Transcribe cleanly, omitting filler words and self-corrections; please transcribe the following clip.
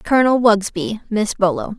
Colonel Wugsby, Miss Bolo.